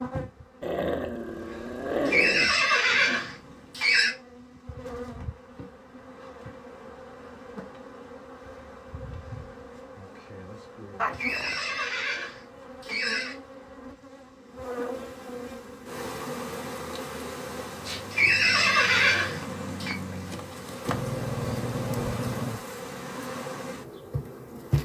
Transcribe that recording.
(no speech)